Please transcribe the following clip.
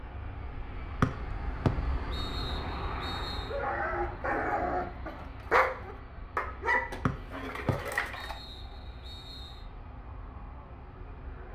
(no speech)